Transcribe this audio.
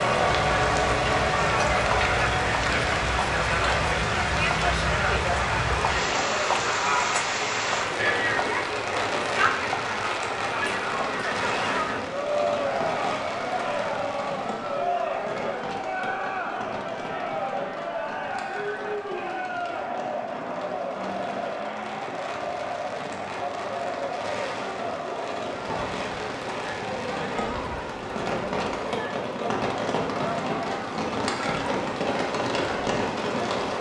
(no speech)